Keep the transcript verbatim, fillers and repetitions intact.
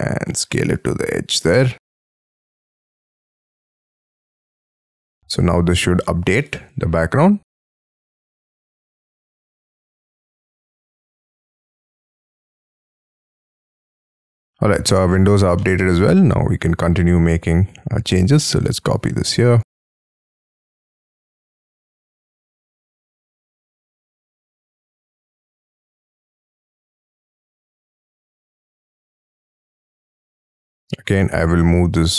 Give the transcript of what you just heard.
and scale it to the edge there. So now this should update the background. Alright, so our windows are updated as well. Now we can continue making our changes. So let's copy this here. Again, I will move this